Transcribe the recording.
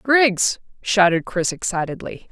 "Griggs!" shouted Chris excitedly.